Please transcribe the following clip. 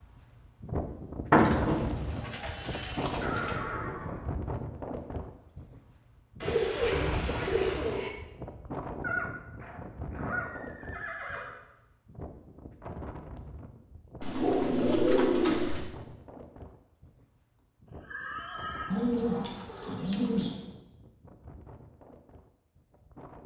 (no speech)